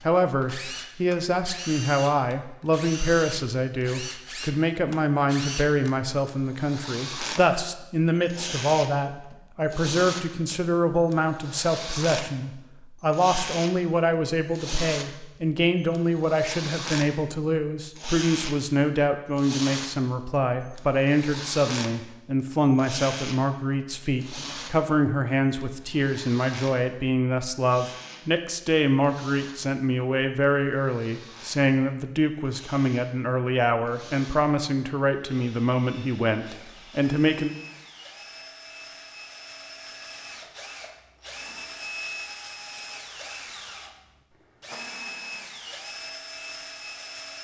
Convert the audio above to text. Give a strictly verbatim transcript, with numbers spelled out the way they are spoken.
However, he has asked me how I, loving Paris as I do, could make up my mind to bury myself in the country. Thus, in the midst of all that, I preserved a considerable amount of self-possession. I lost only what I was able to pay, and gained only what I should have been able to lose. Prudence was no doubt going to make some reply, but I entered suddenly, and flung myself at Marguerite's feet, covering her hands with tears in my joy at being thus loved. Next day Marguerite sent me away very early, saying that the Duke was coming at an early hour, and promising to write to me the moment he went, and to make an